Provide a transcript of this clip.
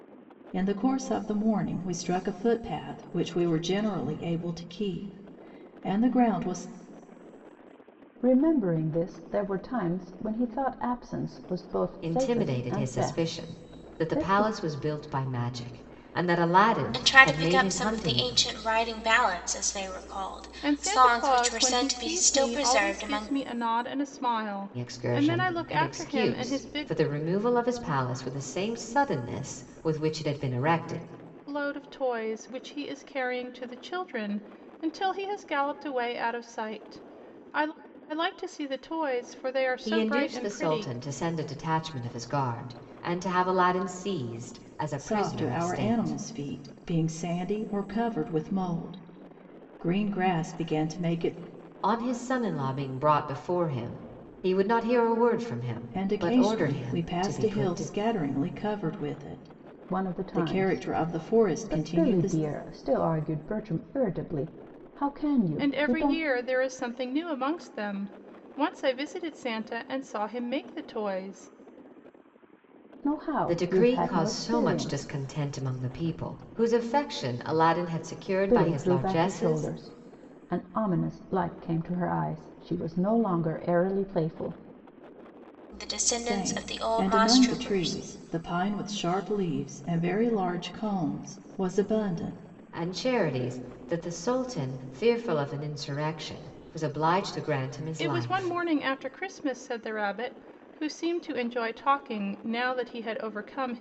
In the course of the morning we struck a footpath which we were generally able to keep, and the ground was... Remembering this, there were times when he thought absence was both intimidated his suspicion that the palace was built by magic, and that Aladdin and tried to pick up some of the ancient riding ballads, as they were called, and songs which were said to be still preserved among... gives me a nod and a smile, and then I look after him and his big... for the removal of his palace with the same suddenness with which it had been erected. ...load of toys which he is carrying to the children until he has galloped away out of sight. I like to see the toys, for they are so bright and pretty. He induced the Sultan to send a detachment of his guard, and to have Aladdin seized as a prisoner of state. Our animals' feet, being sandy or covered with mold. Green grass began to make it... On his son-in-law being brought before him, he would not hear a word from him, and but ordered him we passed a hill scatteringly covered with it. One of the times, the character of the forest continued this... dear, still argued Bertram irritably. How can you? And every year there is something new amongst them. Once I visited Santa and saw him make the toys. No, how? The decree caused so much discontent among the people, whose affection Aladdin had secured by his largesses. An ominous light came to her eyes. She was no longer airily playful. The descendants of the old moss troopers. The trees, the pine with sharp leaves and very large cones, was abundant. And charities that the Sultan, fearful of an insurrection, was obliged to grant him his life. It was one morning after Christmas, said the rabbit, who seemed to enjoy talking now that he had overcome